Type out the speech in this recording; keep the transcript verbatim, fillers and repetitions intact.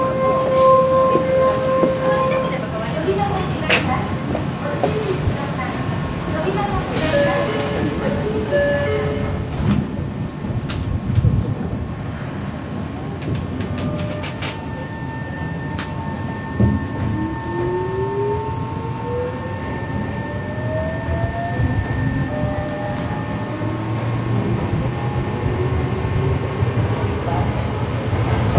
(no speech)